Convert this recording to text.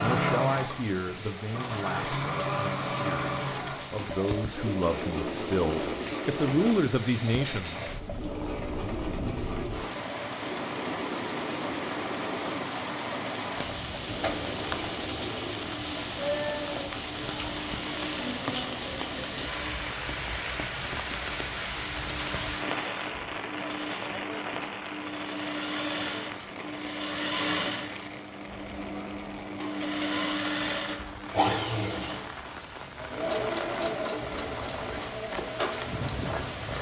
Nor shall I hear the vain laughter and jeering of those who love me still. If the rulers of these nations